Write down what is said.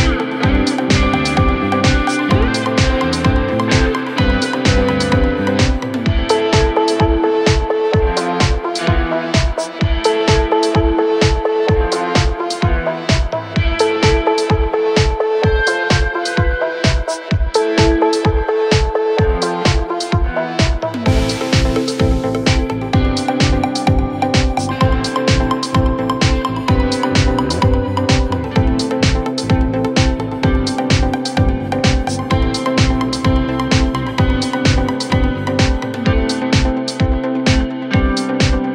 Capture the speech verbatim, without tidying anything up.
(no speech)